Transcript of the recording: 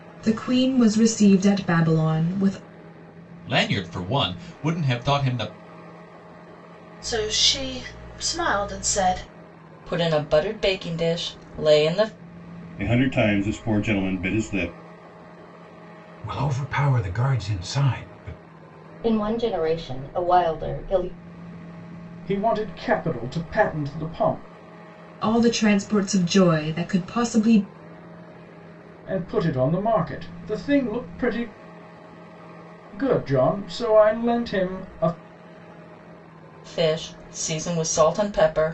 The queen was received at Babylon with... Lanyard, for one, wouldn't have thought him the... So she smiled and said, "Put in a buttered baking dish, lay in the... 100 times this poor gentleman bit his lip. We'll overpower the guards inside, but... In one generation, a wilder, He wanted capital to patent the pump. All the transports of joy that could possibly... And put it on the market. The thing looked pretty... good, John, so I lent him a... Fish, seasoned with salt and pepper.